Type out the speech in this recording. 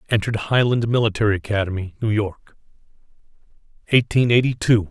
Entered Highland Military Academy, New York. 1882.